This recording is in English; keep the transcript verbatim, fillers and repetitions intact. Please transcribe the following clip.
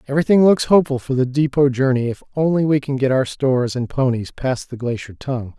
Everything looks hopeful for the depot journey if only we can get our stores and ponies past the glacier tongue.